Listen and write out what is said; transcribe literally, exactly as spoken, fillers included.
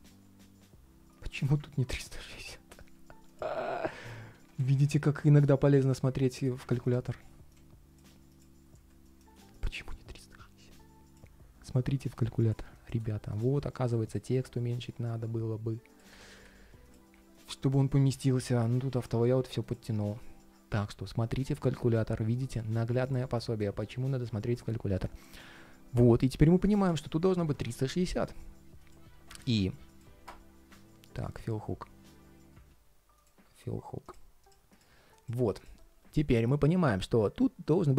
Почему тут не триста шестьдесят? Видите, как иногда полезно смотреть в калькулятор. Почему не триста шестьдесят? Смотрите в калькулятор, ребята. Вот, оказывается, текст уменьшить надо было бы, чтобы он поместился. Ну, тут автолейаут все подтянул. Так что смотрите в калькулятор. Видите, наглядное пособие. Почему надо смотреть в калькулятор. Вот, и теперь мы понимаем, что тут должно быть триста шестьдесят. И... Так, филхук. Филхук. Вот. Теперь мы понимаем, что тут должен быть